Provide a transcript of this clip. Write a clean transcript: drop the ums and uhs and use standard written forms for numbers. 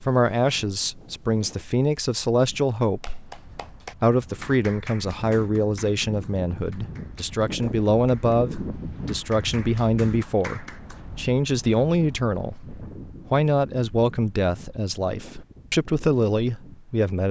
From our ashes springs the phoenix of celestial hope. Out of the freedom comes a higher realization of manhood. Destruction below and above, destruction behind and before. Change is the only eternal. Why not as welcome death as life? Worshipped with the lily, we have meditated